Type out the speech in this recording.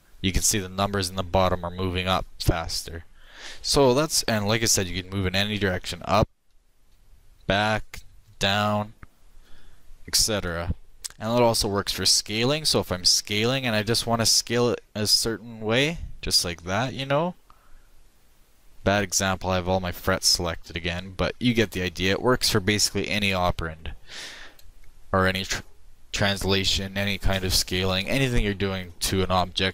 you can see the numbers in the bottom are moving up faster. So and like I said, you can move in any direction, up, back, down, etc. And that also works for scaling. So if I'm scaling and I just want to scale it a certain way, just like that, you know. Bad example, I have all my frets selected again, but you get the idea. It works for basically any operand or any translation, any kind of scaling, anything you're doing to an object.